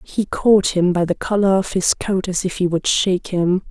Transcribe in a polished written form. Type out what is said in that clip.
He caught him by the collar of his coat as if he would shake him.